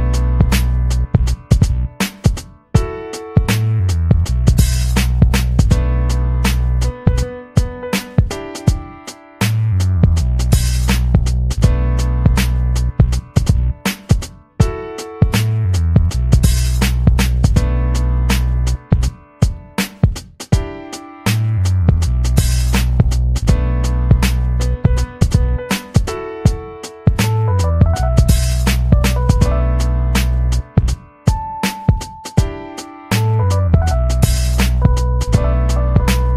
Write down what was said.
(no speech)